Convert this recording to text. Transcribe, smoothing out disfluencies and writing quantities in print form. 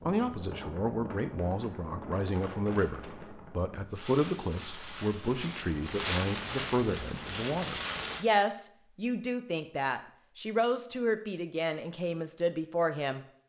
On the opposite shore were great walls of rock rising up from the river, but at the foot of the cliffs were bushy trees that lined the further edge of the water. Yes, you do think that. She rose to her feet again and came and stood before him.